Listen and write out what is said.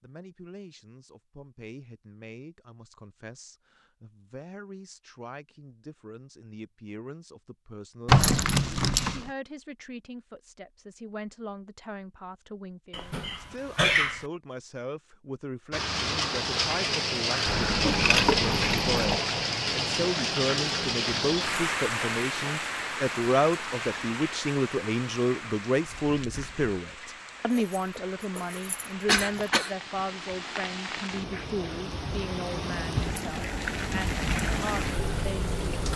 The manipulations of Pompey had made, I must confess, a very striking difference in the appearance of the personal. He heard his retreating footsteps as he went along the towing path to Wingfield. Still, I consoled myself with the reflection that the type of the light was not correct, and so determined to make a bold push for information at the route of that bewitching little angel, the graceful Mrs. Pirouette. Suddenly want a little money and remember that their father's old friend can be befooled, being an old man himself, and hardly they